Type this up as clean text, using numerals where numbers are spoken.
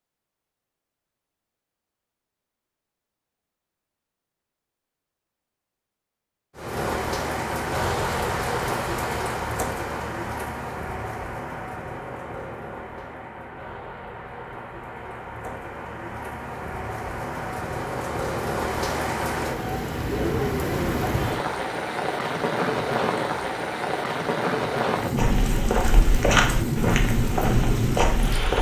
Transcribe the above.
(no speech)